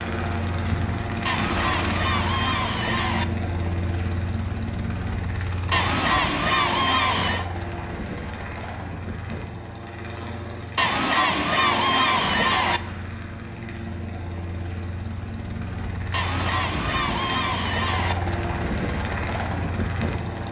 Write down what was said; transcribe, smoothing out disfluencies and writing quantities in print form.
(no speech)